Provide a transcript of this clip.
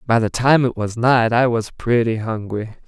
By the time it was night, I was pretty hungry.